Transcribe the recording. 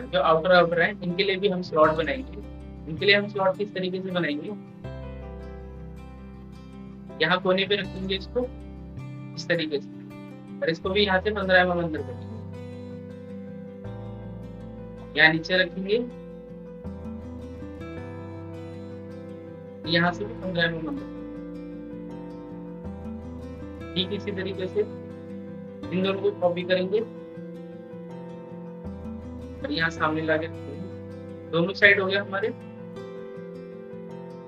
जो आउटर है इनके लिए भी हम स्लॉट बनाएंगे। इनके लिए हम स्लॉट किस तरीके से बनाएंगे, यहाँ कोने पे रखेंगे इसको इस तरीके से, और इसको भी यहाँ से 15 mm अंदर करेंगे। यहाँ नीचे रखेंगे, यहाँ से भी 15 mm अंदर। ठीक इसी तरीके से इन दोनों को कॉपी करेंगे और यहाँ सामने लाके दोनों साइड हो गया हमारे।